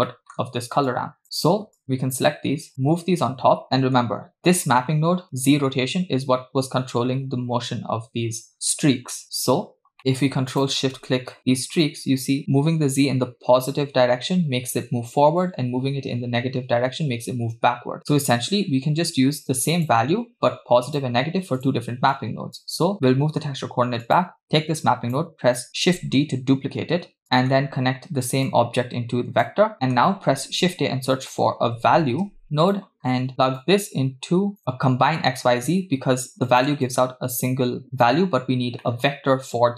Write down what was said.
of this color ramp. So we can select these, move these on top, and remember this mapping node, Z rotation, is what was controlling the motion of these streaks. So if we control shift click these streaks, you see moving the Z in the positive direction makes it move forward, and moving it in the negative direction makes it move backward. So essentially we can just use the same value but positive and negative for two different mapping nodes. So we'll move the texture coordinate back, take this mapping node, press shift D to duplicate it, and then connect the same object into the vector. And now press shift A and search for a value node and plug this into a combine XYZ, because the value gives out a single value, but we need a vector for